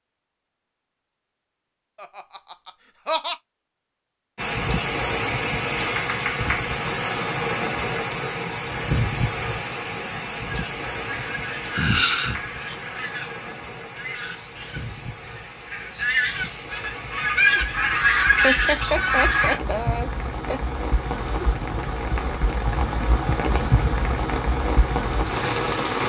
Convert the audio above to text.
(no speech)